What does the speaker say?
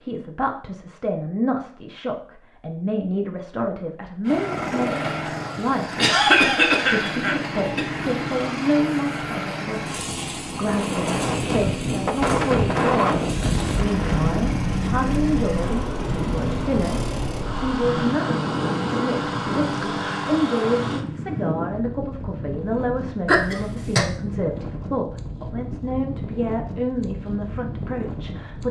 He is about to sustain a nasty shock and may need a restorative at a moment's notice. Life is no more possible. Gradually, faith does not fully grow. Meanwhile, having enjoyed, was finished, he was now engaged a cigar and a cup of coffee in the lower smoking room of the Senior Conservative Club, whence known to peer only from the front approach,